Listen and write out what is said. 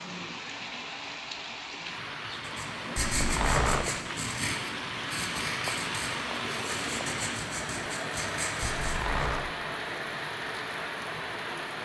(no speech)